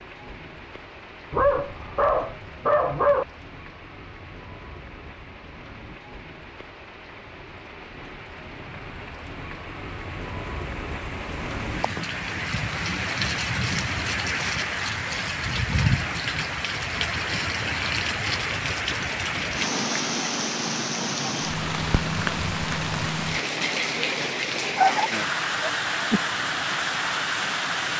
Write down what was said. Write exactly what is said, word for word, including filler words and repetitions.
(no speech)